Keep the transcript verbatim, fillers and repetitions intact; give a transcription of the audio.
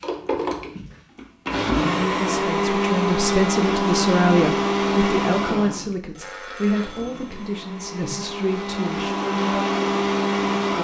Phosphates which are indispensable to the Soralia. With the alkali silicates, we have all the conditions necessary to ensure